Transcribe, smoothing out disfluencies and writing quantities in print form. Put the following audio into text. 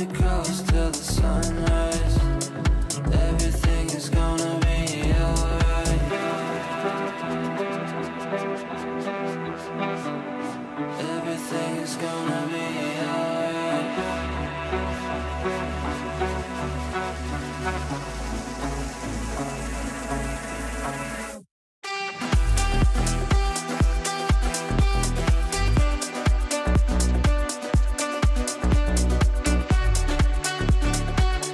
It goes till the sunrise. Everything is gonna be alright. Everything is gonna be alright.